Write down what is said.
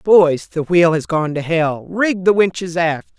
Boys, the wheel has gone to hell. Rig the winches aft.